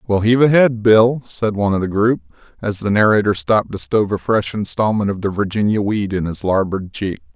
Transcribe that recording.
"Well, heave ahead, Bill," said one of the group, as the narrator stopped to stow a fresh installment of the Virginia weed in his larboard cheek.